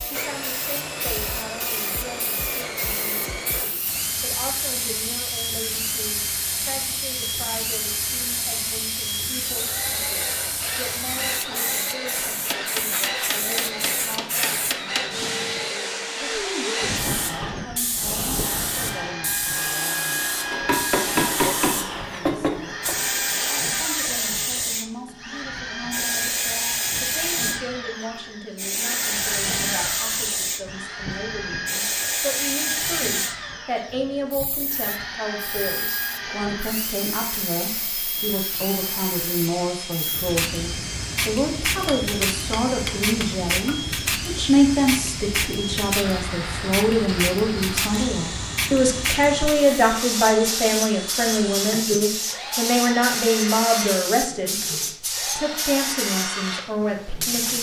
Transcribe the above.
Fica no perfeito para realizar but also the new agency practically defy the routine adventure people get managed to do Washington is not concerned about office systems and labor unions, but we need proof that amiable contempt held forth. When Prince came up to her, he was overcome with remorse for his cruelty. They were covered with a sort of green jelly, which made them stick to each other as they floated in little leaves on the wall. He was casually adopted by this family of friendly women who, when they were not being mobbed or arrested, took dancing lessons or went picnicking